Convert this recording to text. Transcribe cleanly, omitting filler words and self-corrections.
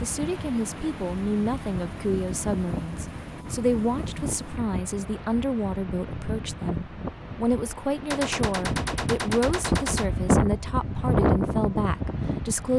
The Sudik and his people knew nothing of Kuyo's submarines, so they watched with surprise as the underwater boat approached them. When it was quite near the shore, it rose to the surface and the top parted and fell back, disclosing